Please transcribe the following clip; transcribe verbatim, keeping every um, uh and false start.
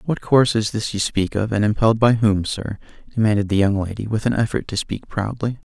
"What course is this you speak of, and impelled by whom, sir?" demanded the young lady, with an effort to speak proudly.